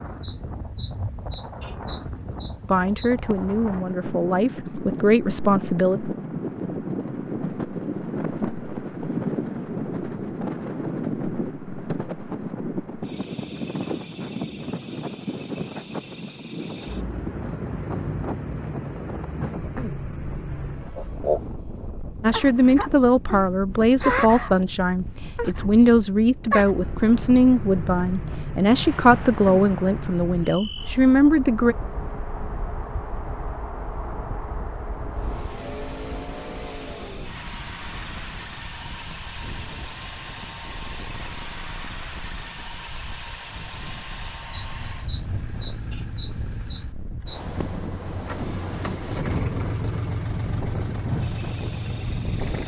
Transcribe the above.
Bind her to a new and wonderful life with great responsibility. Ushered them into the little parlor, blazed with fall sunshine, its windows wreathed about with crimsoning woodbine, and as she caught the glow and glint from the window, she remembered the great...